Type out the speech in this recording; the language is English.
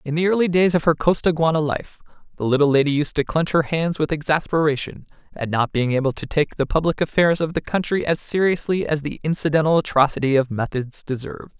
In the early days of her Costaguana life, the little lady used to clench her hands with exasperation at not being able to take the public affairs of the country as seriously as the incidental atrocity of methods deserved.